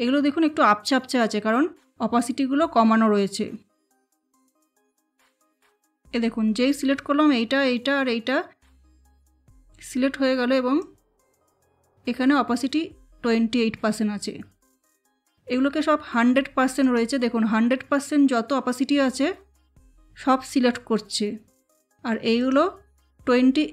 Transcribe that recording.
এগুলো দেখুন একটু আপচা আপচা আছে, কারণ অপাসিটিগুলো কমানো রয়েছে। এ দেখুন যেই সিলেক্ট করলাম এইটা আর এইটা সিলেক্ট হয়ে গেল এবং এখানে অপাসিটি 28% আছে। এগুলোকে সব 100% রয়েছে। দেখুন 100% যত অপাসিটি আছে সব সিলেক্ট করছে, আর এইগুলো